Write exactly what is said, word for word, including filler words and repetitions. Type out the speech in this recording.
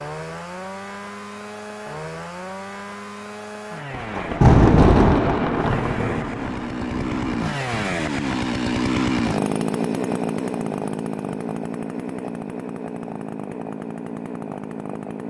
(no speech)